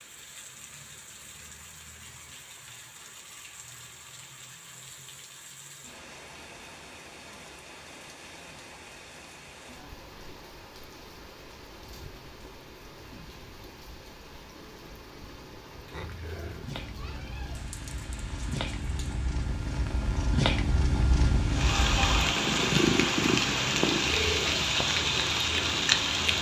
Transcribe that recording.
(no speech)